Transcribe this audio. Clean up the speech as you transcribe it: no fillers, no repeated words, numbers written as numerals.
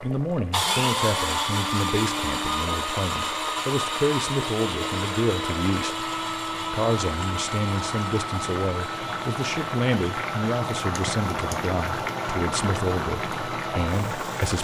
In the morning, Colonel Capital came from the base camp in Mineral Plains that was to carry Smith Oldwick and the Gale to the east. Tarzan was standing some distance away as the ship landed and the officer descended to the ground toward Smith Oldwick, and, as his